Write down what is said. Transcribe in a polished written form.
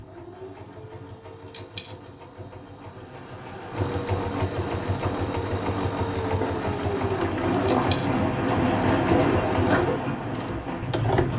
(no speech)